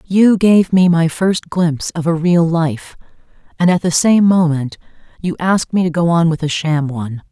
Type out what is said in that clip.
You gave me my first glimpse of a real life, and at the same moment, you asked me to go on with a sham one.